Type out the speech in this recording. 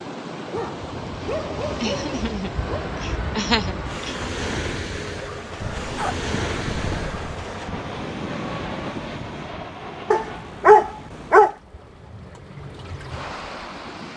(no speech)